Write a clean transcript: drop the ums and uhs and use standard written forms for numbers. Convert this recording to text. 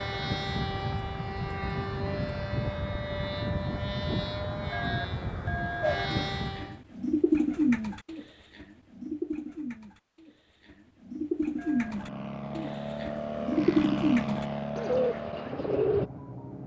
(no speech)